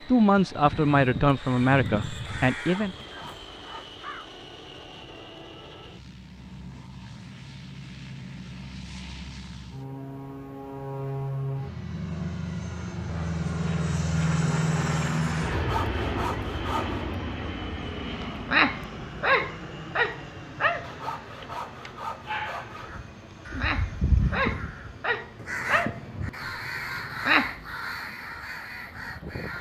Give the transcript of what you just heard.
2 months after my return from America, and even